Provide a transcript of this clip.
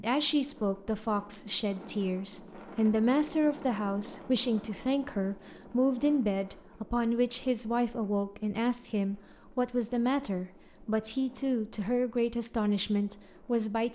As she spoke, the fox shed tears, and the master of the house, wishing to thank her, moved in bed, upon which his wife awoke and asked him what was the matter, but he too, to her great astonishment, was biting